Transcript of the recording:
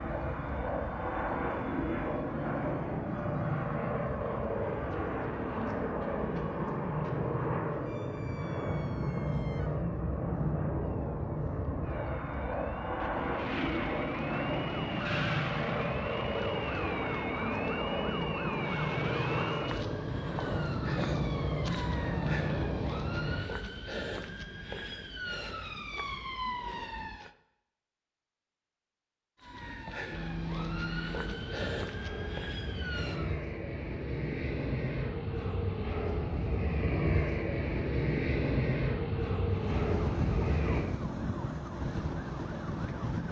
(no speech)